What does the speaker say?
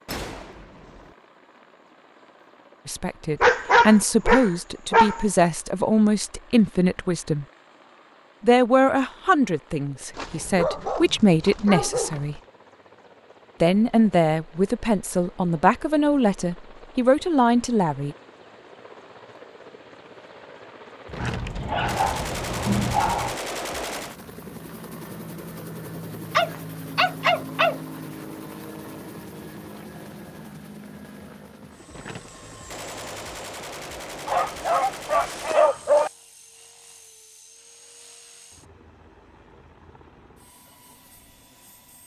respected, and supposed to be possessed of almost infinite wisdom. There were 100 things, he said, which made it necessary. Then and there, with a pencil on the back of an old letter, he wrote a line to Larry.